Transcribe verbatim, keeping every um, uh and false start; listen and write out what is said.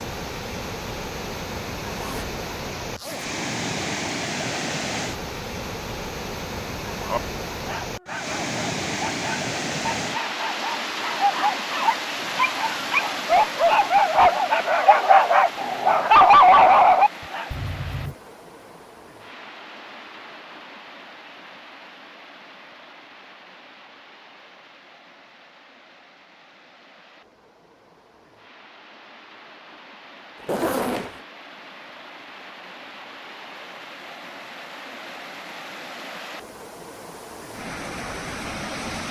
(no speech)